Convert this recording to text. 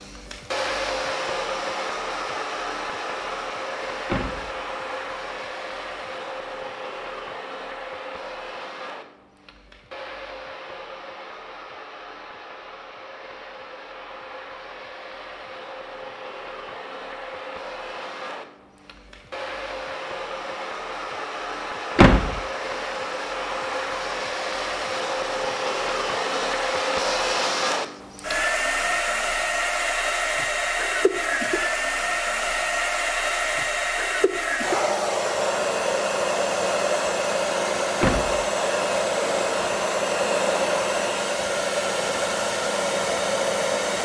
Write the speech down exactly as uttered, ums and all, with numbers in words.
(no speech)